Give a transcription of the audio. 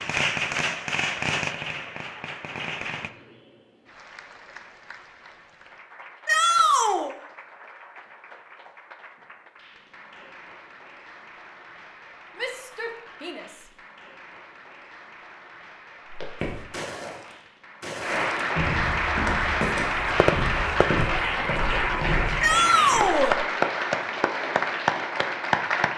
Penis.